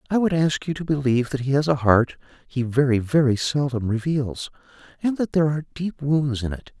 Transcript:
I would ask you to believe that he has a heart he very, very seldom reveals, and that there are deep wounds in it,